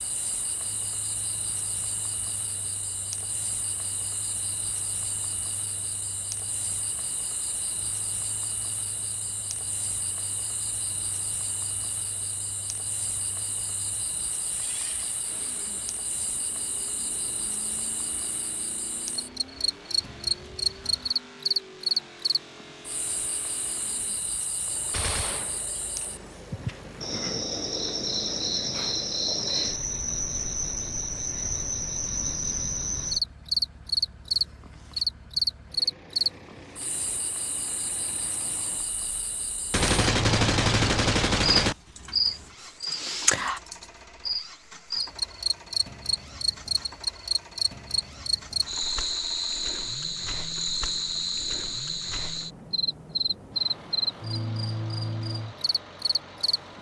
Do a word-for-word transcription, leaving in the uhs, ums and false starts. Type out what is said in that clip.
(no speech)